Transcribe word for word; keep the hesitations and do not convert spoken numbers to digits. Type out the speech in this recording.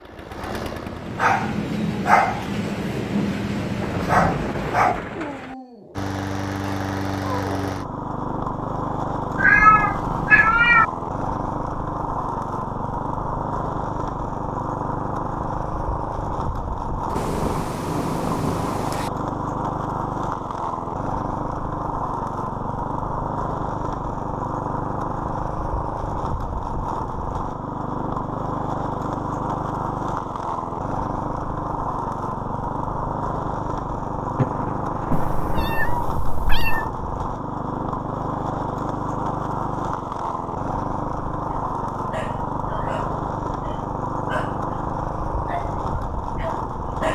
(no speech)